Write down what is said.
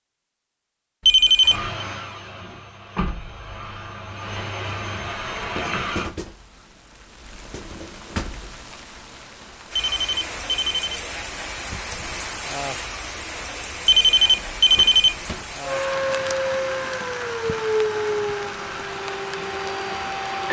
(no speech)